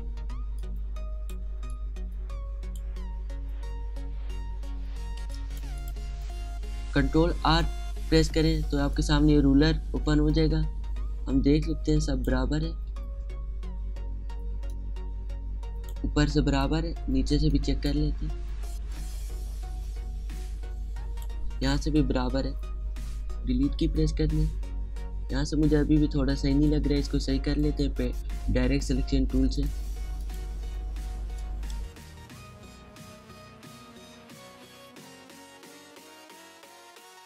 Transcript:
Ctrl R press करें तो आपके सामने रूलर ओपन हो जाएगा। हम देख सकते हैं सब बराबर है, ऊपर से बराबर है, नीचे से भी चेक कर लेते हैं, यहाँ से भी बराबर है। डिलीट की प्रेस करनी, यहाँ से मुझे अभी भी थोड़ा सही नहीं लग रहा है, इसको सही कर लेते हैं डायरेक्ट सिलेक्शन टूल से।